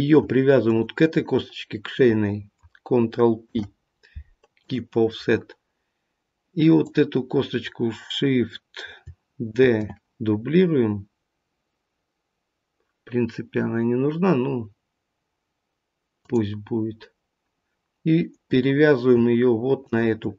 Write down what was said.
Ее привязываем вот к этой косточке, к шейной, Ctrl-P, Keep Offset. И вот эту косточку Shift-D дублируем. В принципе, она не нужна, но пусть будет. И перевязываем ее вот на эту